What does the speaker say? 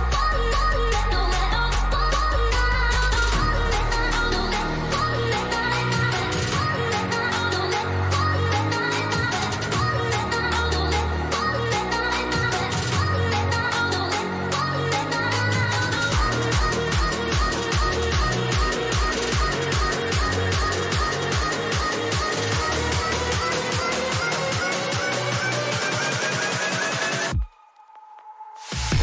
(no speech)